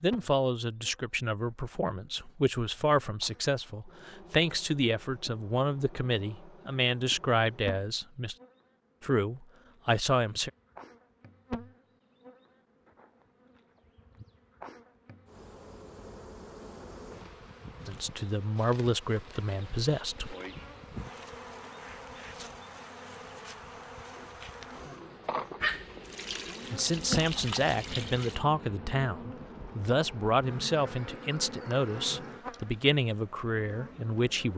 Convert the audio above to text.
Then follows a description of her performance, which was far from successful, thanks to the efforts of one of the committee, a man described as Mr. True. I saw him. To the marvelous grip the man possessed. And since Samson's act had been the talk of the town, thus brought himself into instant notice, the beginning of a career in which he